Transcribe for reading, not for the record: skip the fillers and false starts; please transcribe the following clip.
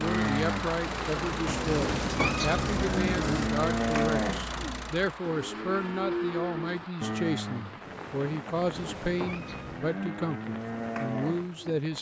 The upright ever be still. After demands God corrects. Therefore spurn not the Almighty's chastening, for he causes pain but to comfort, and wounds that his